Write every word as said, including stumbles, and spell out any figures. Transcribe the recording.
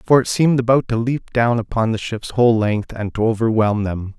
for it seemed about to leap down upon the ship's whole length and to overwhelm them.